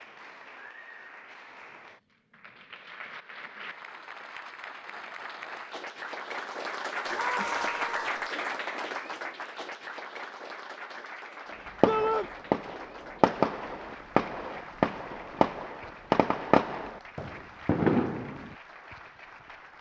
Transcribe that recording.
(no speech)